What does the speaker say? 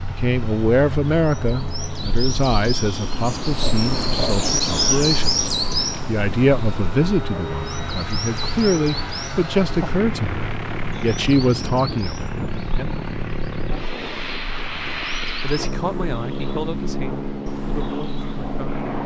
became aware of America under his eyes as a possible scene for social operations. The idea of a visit to the wonderful country had clearly but just occurred to her, yet she was talking about it. Yep. But as he caught my eye, he held out his hand for the boy with the microphone.